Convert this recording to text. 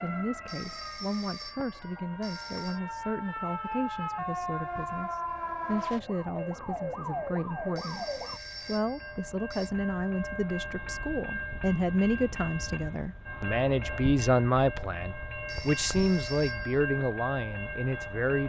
But in this case, one wants first to be convinced that one has certain qualifications for this sort of business, and especially that all this business is of great importance. Well, this little cousin and I went to the district school and had many good times together. Manage bees on my plan, which seems like bearding a lion in its very